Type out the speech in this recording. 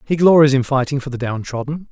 He glories in fighting for the downtrodden,